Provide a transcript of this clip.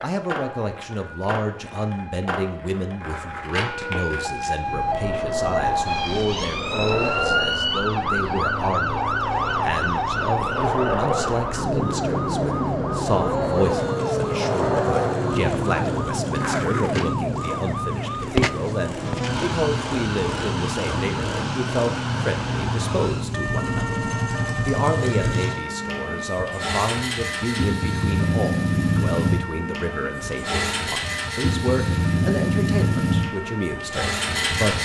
I have a recollection of large, unbending women with great noses and rapacious eyes who wore their clothes as though they were armor, and of little mouse-like spinsters with soft voices and short, yet flat Westminster overlooking the unfinished cathedral, and because we lived in the same neighborhood, we felt friendly disposed to one another. The Army and Navy stores are a bond of union between all who dwell between the river and St. Louis Park. These were an entertainment which amused her, but